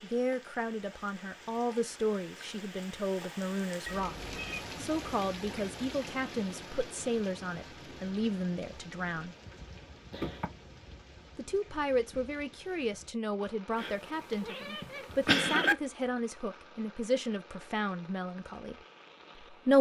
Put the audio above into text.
There crowded upon her all the stories she had been told of Marooner's Rock, so called because evil captains put sailors on it and leave them there to drown. The two pirates were very curious to know what had brought their captain to them, but he sat with his head on his hook in a position of profound melancholy.